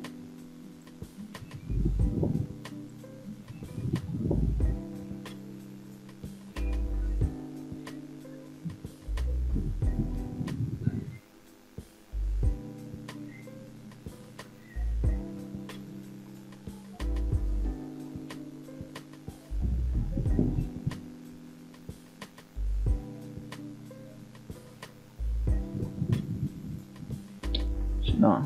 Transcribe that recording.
No.